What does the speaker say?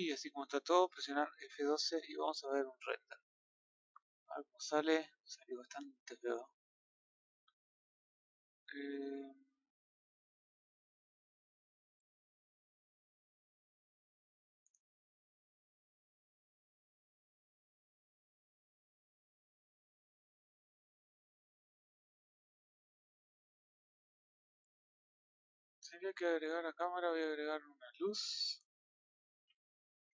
Y así como está todo, presionar F12 y vamos a ver un render. A ver cómo sale. Salió bastante feo. Tendría que agregar a cámara, voy a agregar una luz.